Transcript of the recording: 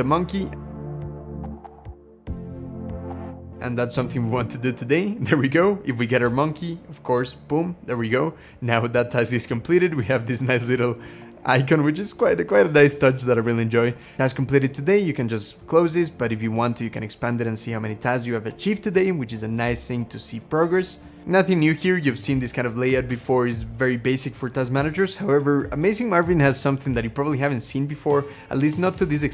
the monkey. And that's something we want to do today. There we go. If we get our monkey, of course, boom, there we go. Now that task is completed, we have this nice little icon, which is quite a nice touch that I really enjoy. Task completed today, you can just close this, but if you want to, you can expand it and see how many tasks you have achieved today, which is a nice thing to see progress. Nothing new here, you've seen this kind of layout before, is very basic for task managers. However, Amazing Marvin has something that you probably haven't seen before, at least not to this extent.